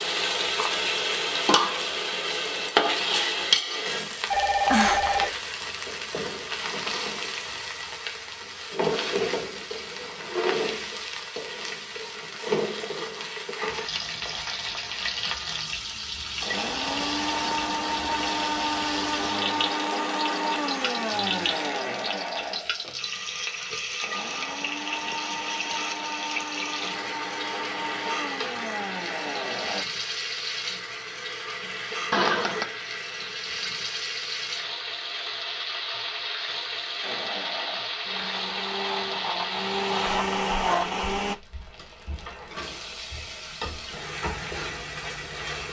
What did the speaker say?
(no speech)